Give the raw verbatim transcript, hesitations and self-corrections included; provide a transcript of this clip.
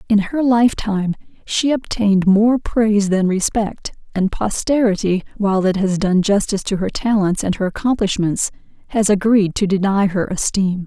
In her lifetime, she obtained more praise than respect, and posterity, while it has done justice to her talents and her accomplishments, has agreed to deny her esteem.